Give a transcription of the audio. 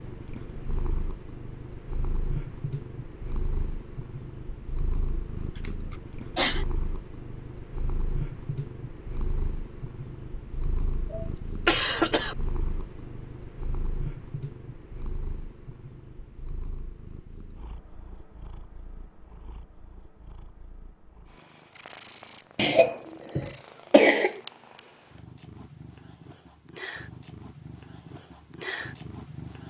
(no speech)